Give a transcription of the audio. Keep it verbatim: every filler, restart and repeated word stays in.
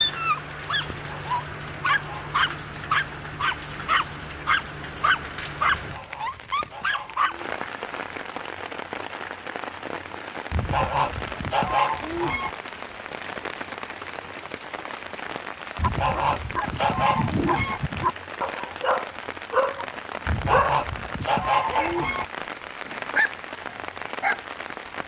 (no speech)